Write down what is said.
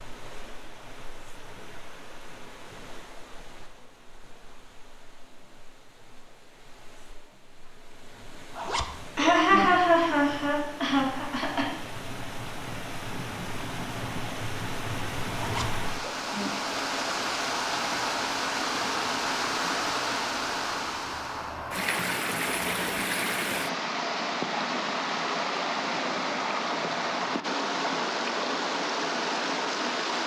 (no speech)